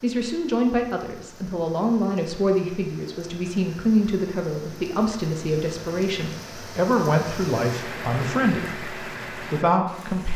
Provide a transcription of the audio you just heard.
These were soon joined by others, until a long line of swarthy figures was to be seen clinging to the cover with the obstinacy of desperation. Ever went through life unfriended, without companion.